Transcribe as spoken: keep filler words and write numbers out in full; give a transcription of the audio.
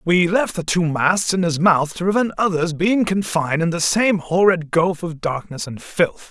We left the two masts in his mouth to prevent others being confined in the same horrid gulf of darkness and filth.